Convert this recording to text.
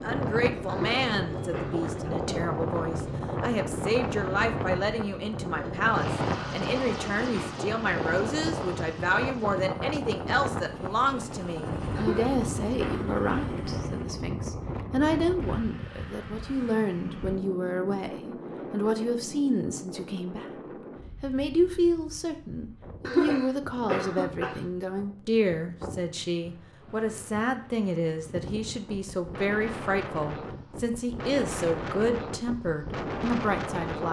Ungrateful man, said the beast in a terrible voice. I have saved your life by letting you into my palace, and in return you steal my roses, which I value more than anything else that belongs to me. I dare say you are right, said the Sphinx, and I don't wonder that what you learned when you were away, and what you have seen since you came back, have made you feel certain that you were the cause of everything going. Dear, said she, what a sad thing it is that he should be so very frightful, since he is so good-tempered. On the bright side of life,